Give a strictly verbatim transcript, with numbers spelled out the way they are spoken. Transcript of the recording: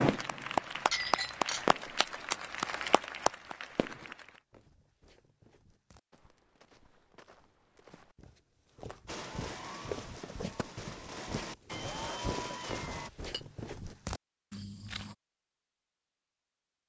(no speech)